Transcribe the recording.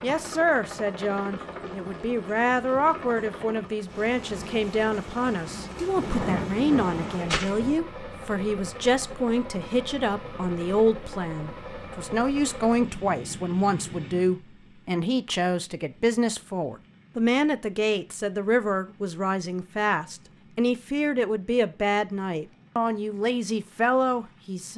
"Yes, sir," said John. "It would be rather awkward if one of these branches came down upon us." "You won't put that rein on again, will you?" For he was just going to hitch it up on the old plan. 'Twas no use going twice when once would do, and he chose to get business forward. The man at the gate said the river was rising fast, and he feared it would be a bad night. "Oh, you lazy fellow," he said.